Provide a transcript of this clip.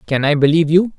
Can I believe you?